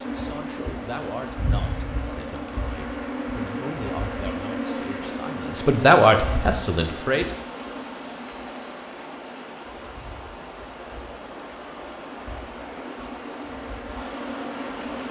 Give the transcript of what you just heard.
Sancho, thou art not, said Don Quixote, for not only art thou not sage silence, but thou art pestilent prate.